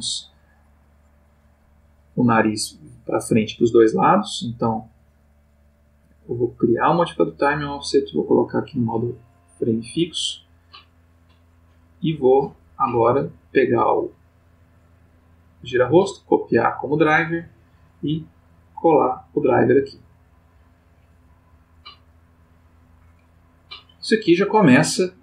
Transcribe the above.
o nariz para frente para os dois lados. Então eu vou criar o modificador Time Offset, vou colocar aqui no modo frame fixo e vou agora pegar o gira-rosto, copiar como driver e colar o driver aqui. Isso aqui já começa